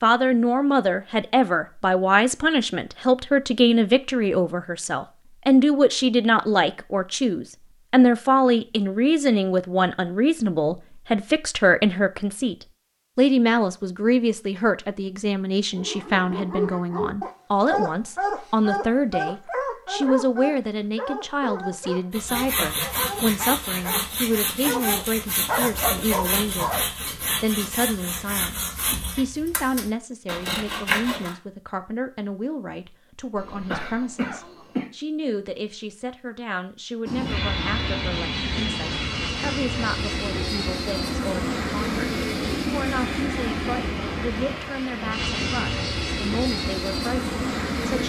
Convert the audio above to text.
father nor mother had ever, by wise punishment, helped her to gain a victory over herself, and do what she did not like or choose, and their folly in reasoning with one unreasonable had fixed her in her conceit. Lady Malice was grievously hurt at the examination she found had been going on. All at once, on the third day, she was aware that a naked child was seated beside her. When suffering, he would occasionally break into fierce and evil language, then be suddenly silent. He soon found it necessary to make arrangements with a carpenter and a wheelwright to work on his premises. She knew that if she set her down, she would never run after her like a princess, at least not before the evil things already conquered, who are not easily frightened, but would turn their backs in front the moment they were frightened. Such